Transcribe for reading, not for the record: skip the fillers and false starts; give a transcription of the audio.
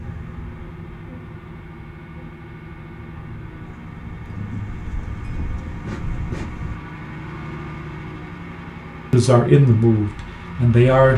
Are in the mood, and they are